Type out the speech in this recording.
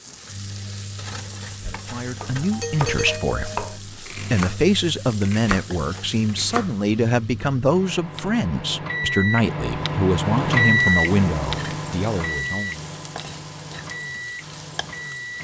had acquired a new interest for him, and the faces of the men at work seemed suddenly to have become those of friends. Mr. Knightley, who was watching him from a window, the other was only